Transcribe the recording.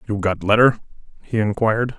"You got letter?" he inquired.